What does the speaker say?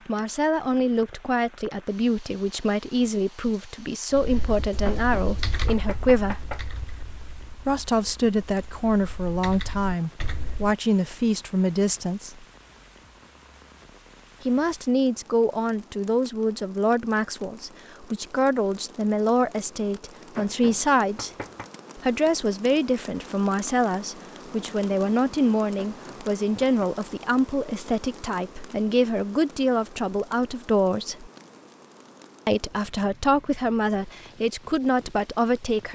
Marcella only looked quietly at the beauty which might easily prove to be so important an arrow in her quiver. Rostóv stood at that corner for a long time, watching the feast from a distance. He must needs go on to those woods of Lord Maxwell's which girdled the Mellor estate on 3 sides. Her dress was very different from Marcella's, which when they were not in mourning was in general of the ample aesthetic type, and gave her a good deal of trouble out of doors. After her talk with her mother it could not but overtake